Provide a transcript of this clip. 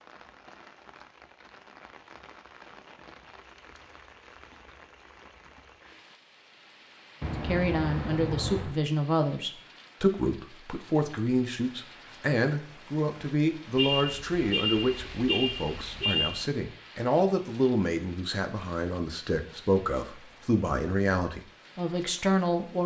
Carried on under the supervision of others, took root, put forth green shoots, and grew up to be the large tree under which we old folks are now sitting. And all that the little maiden who sat behind on the stick spoke of flew by in reality. Of external or